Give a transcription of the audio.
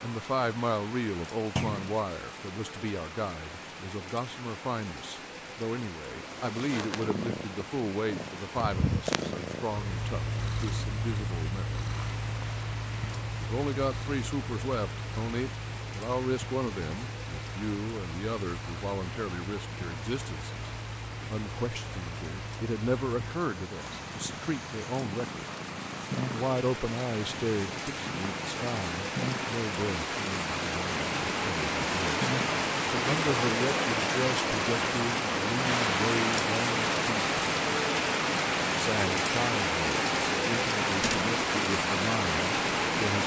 and the 5-mile reel of Ultron wire that was to be our guide was of gossamer fineness, though anyway, I believe it would have lifted the full weight of the 5 of us, so strong and tough was this invisible metal. We've only got 3 swoopers left, Tony, but I'll risk one of them if you and the others will voluntarily risk your existences. Unquestionably, it had never occurred to them to secrete their own record, and wide-open eyes stared fixedly at the sky, no breath came to Margaret's trembling breast. From under her wretched dress projected a gleaming rose ornament piece. Sad child voices, so intimately connected with the mind, there has